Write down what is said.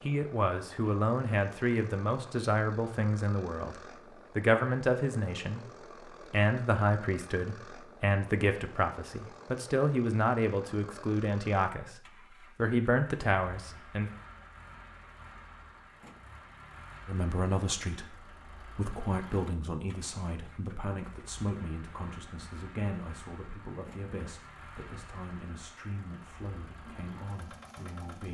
He it was who alone had 3 of the most desirable things in the world, the government of his nation, and the high priesthood, and the gift of prophecy. But still he was not able to exclude Antiochus, for he burnt the towers, and remember another street, with quiet buildings on either side, and the panic that smote me into consciousness as again I saw the people of the abyss, but this time in a stream that flowed, came on,